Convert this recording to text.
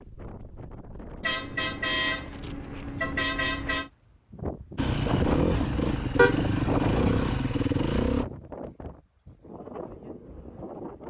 (no speech)